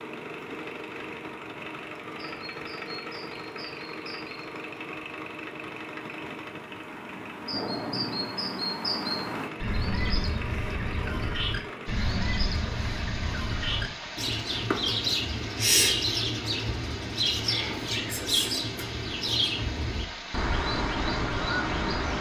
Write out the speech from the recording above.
(no speech)